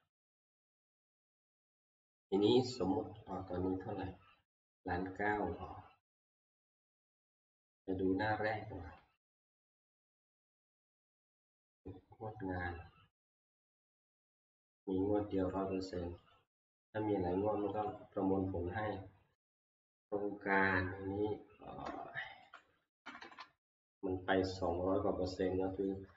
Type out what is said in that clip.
ทีนี้สมมติตอนนี้เท่าไหร่1,900,000พอจะดูหน้าแรกก่อนงวดงานมีงวดเดียว 100%ถ้ามีหลายงวดมันก็ประมวลผลให้โครงการนี้มันไป200 กว่าเปอร์เซ็นต์ก็คือ